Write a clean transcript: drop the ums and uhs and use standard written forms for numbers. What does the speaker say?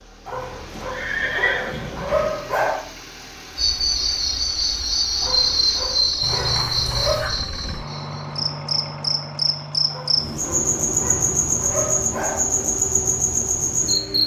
(no speech)